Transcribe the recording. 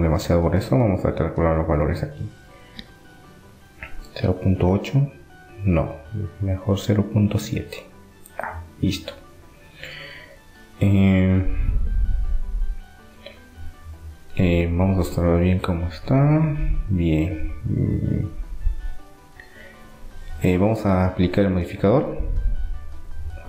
demasiado por eso, vamos a calcular los valores aquí. 0.8, no, mejor 0.7. Listo. Vamos a observar bien cómo está. Bien. Vamos a aplicar el modificador.